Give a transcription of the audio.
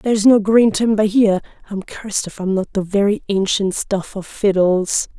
There's no green timber here. I'm cursed if I'm not the very ancient stuff of fiddles.